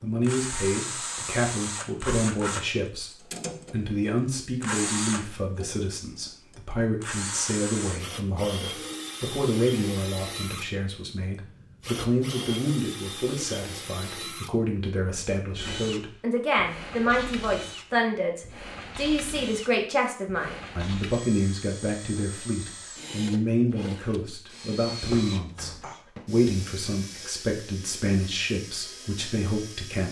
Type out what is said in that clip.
The money was paid, the cattle were put on board the ships, and to the unspeakable relief of the citizens, the pirate fleet sailed away from the harbour. Before the regular allotment of shares was made, the claims of the wounded were fully satisfied according to their established code. And again, the mighty voice thundered, "Do you see this great chest of mine?" And the buccaneers got back to their fleet and remained on the coast for about 3 months, waiting for some expected Spanish ships which they hoped to catch.